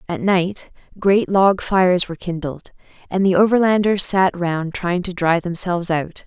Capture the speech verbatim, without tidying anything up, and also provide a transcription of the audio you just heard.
At night, great log fires were kindled, and the overlanders sat round trying to dry themselves out.